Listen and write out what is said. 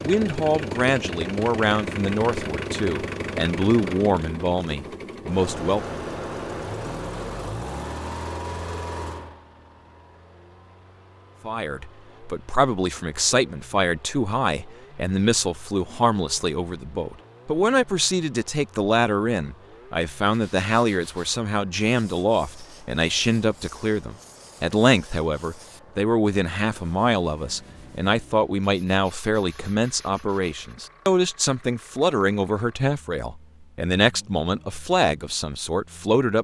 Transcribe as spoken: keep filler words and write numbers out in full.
Wind hauled gradually more round from the northward, too, and blew warm and balmy, most welcome. Fired, but probably from excitement fired too high, and the missile flew harmlessly over the boat. But when I proceeded to take the ladder in, I found that the halyards were somehow jammed aloft, and I shinned up to clear them. At length, however, they were within half a mile of us, and I thought we might now fairly commence operations. I noticed something fluttering over her taffrail, and the next moment a flag of some sort floated up